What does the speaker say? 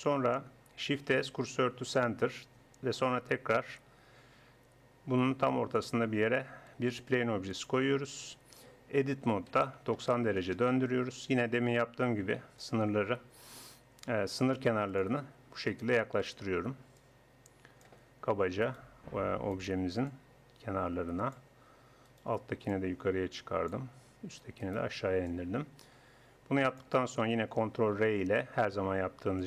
Sonra Shift S, Cursor to Center ve sonra tekrar bunun tam ortasında bir yere bir plane objesi koyuyoruz. Edit modda 90 derece döndürüyoruz. Yine demin yaptığım gibi sınır kenarlarını bu şekilde yaklaştırıyorum. Kabaca objemizin kenarlarına. Alttakini de yukarıya çıkardım. Üsttekini de aşağıya indirdim. Bunu yaptıktan sonra yine Ctrl R ile her zaman yaptığımız